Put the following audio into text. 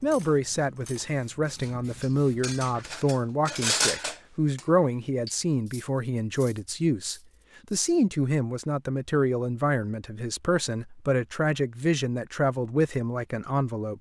Melbury sat with his hands resting on the familiar knobbed thorn walking stick, whose growing he had seen before he enjoyed its use. The scene to him was not the material environment of his person, but a tragic vision that traveled with him like an envelope